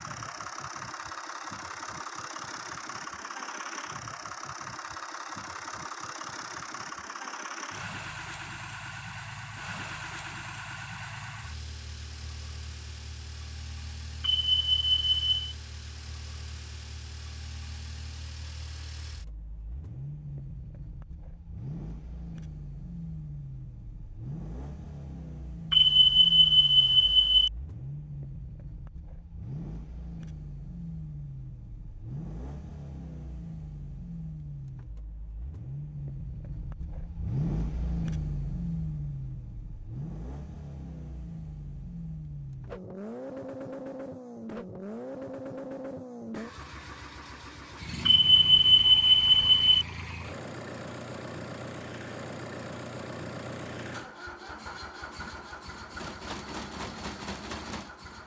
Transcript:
(no speech)